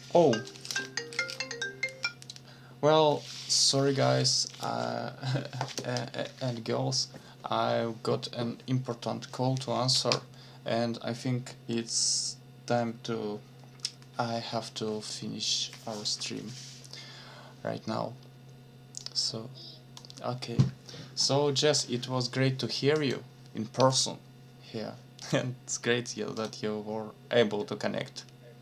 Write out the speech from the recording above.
Oh. Well, sorry guys and girls, I've got an important call to answer, and I think it's time I have to finish our stream right now. So, okay. So Jess, it was great to hear you in person here, and it's great that you were able to connect.